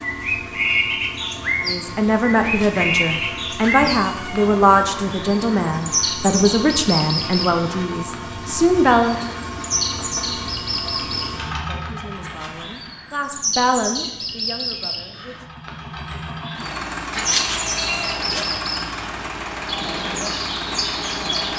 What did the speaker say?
And never met with adventure, and by hap they were lodged with a gentle man, that was a rich man and well at ease. Soon Balin, whose name was Balin, clasped Balin, the younger brother, with